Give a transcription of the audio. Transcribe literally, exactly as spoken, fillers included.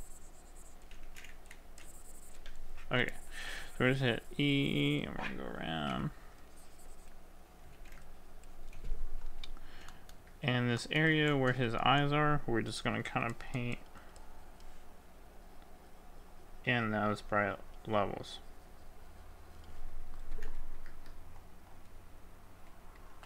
Okay, so we're just hit E, and we're gonna go around. And this area where his eyes are, we're just gonna kind of paint in those bright levels.